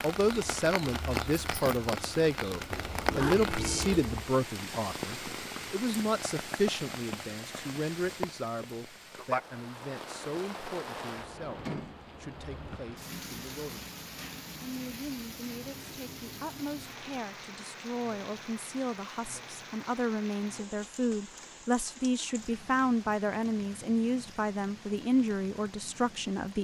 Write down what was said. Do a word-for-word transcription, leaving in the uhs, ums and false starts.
although the settlement of this part of Otsego a little preceded the birth of the author, it was not sufficiently advanced to render it desirable that an event so important to himself should take place in the wilderness. In the beginning, the natives take the utmost care to destroy or conceal the husks and other remains of their food, lest these should be found by their enemies and used by them for the injury or destruction of the